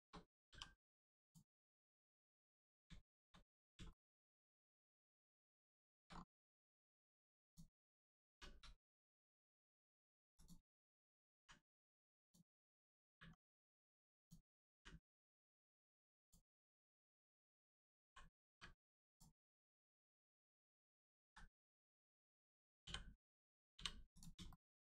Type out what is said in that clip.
(no speech)